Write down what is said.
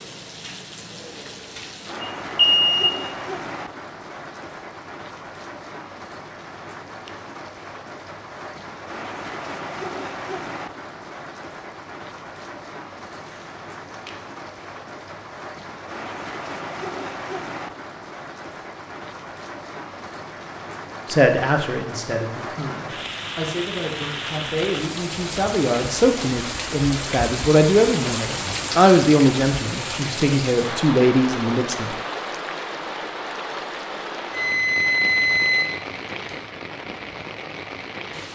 Said Asher instead of the Colonel. I say that I joined the cafe at Eaton Savoyard, soaked in it, and that is what I do every morning. I was the only gentleman. He was taking care of 2 ladies in the midst of it.